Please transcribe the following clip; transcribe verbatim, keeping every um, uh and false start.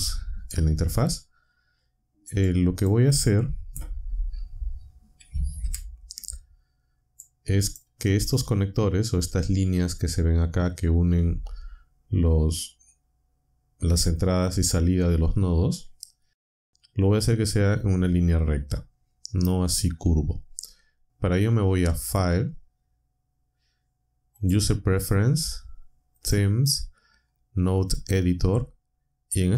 en la interfaz. Eh, lo que voy a hacer es que estos conectores o estas líneas que se ven acá que unen los, las entradas y salida de los nodos, lo voy a hacer que sea en una línea recta, no así curvo. Para ello me voy a File, User Preference, Themes, Node Editor, y en